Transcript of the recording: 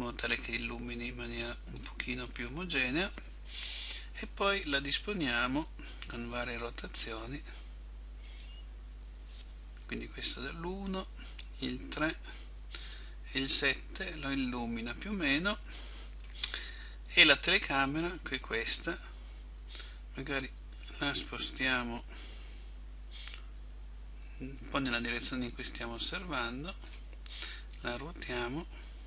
in modo tale che illumini in maniera un pochino più omogenea, e poi la disponiamo con varie rotazioni, quindi questo dell'1, il 3 e il 7 lo illumina più o meno, e la telecamera, che è questa, magari la spostiamo un po' nella direzione in cui stiamo osservando, la ruotiamo